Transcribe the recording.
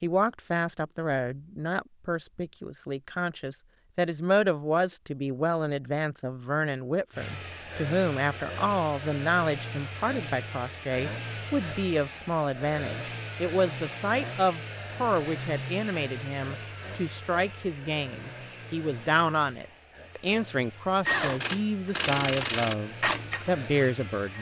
He walked fast up the road, not perspicuously conscious that his motive was to be well in advance of Vernon Whitford, to whom, after all, the knowledge imparted by Crossjay would be of small advantage. It was the sight of her which had animated him to strike his game. He was down on it. Answering, Crossjay heaved the sigh of love that bears a burden.